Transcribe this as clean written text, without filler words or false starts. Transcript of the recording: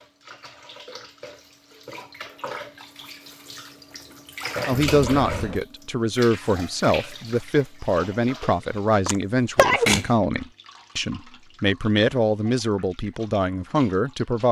While he does not forget to reserve for himself the 5th part of any profit arising eventually from the colony. May permit all the miserable people dying of hunger to provide